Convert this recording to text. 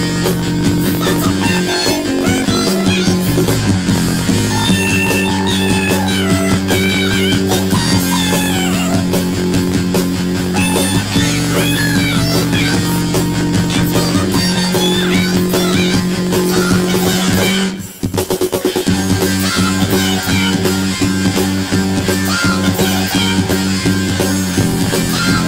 (no speech)